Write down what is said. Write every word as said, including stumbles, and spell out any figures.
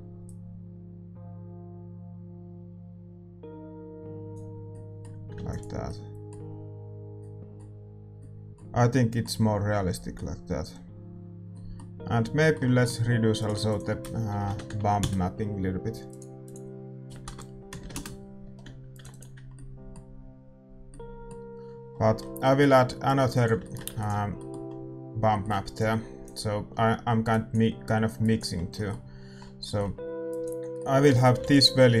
Like that. I think it's more realistic like that. And maybe let's reduce also the uh, bump mapping a little bit. But I will add another um, bump map there. So I, I'm kind of, mi kind of mixing two. So I will have this value